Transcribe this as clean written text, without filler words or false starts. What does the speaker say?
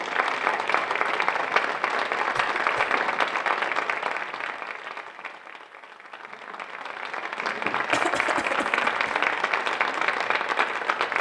(no speech)